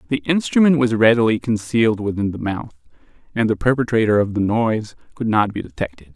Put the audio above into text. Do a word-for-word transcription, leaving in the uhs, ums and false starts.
The instrument was readily concealed within the mouth, and the perpetrator of the noise could not be detected.